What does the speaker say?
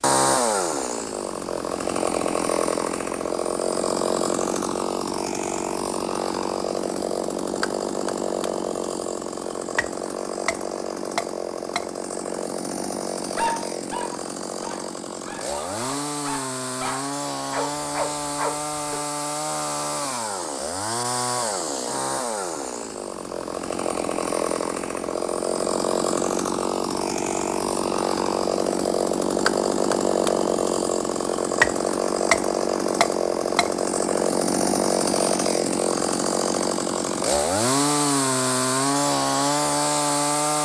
(no speech)